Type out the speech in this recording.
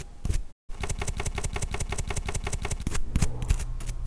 (no speech)